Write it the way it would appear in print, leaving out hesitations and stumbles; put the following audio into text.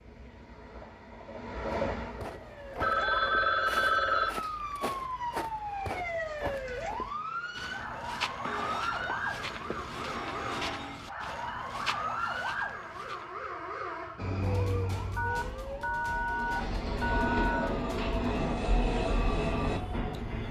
(no speech)